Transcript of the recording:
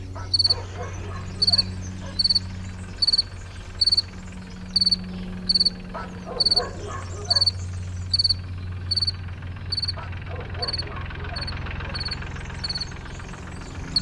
(no speech)